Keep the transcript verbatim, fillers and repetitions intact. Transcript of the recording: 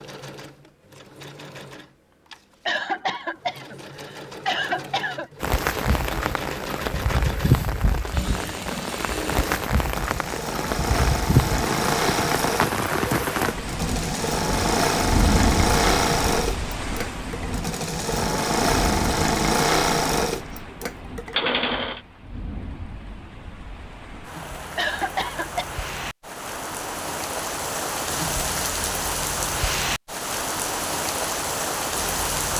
(no speech)